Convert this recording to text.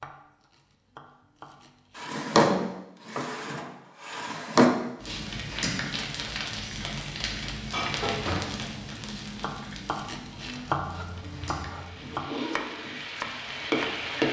(no speech)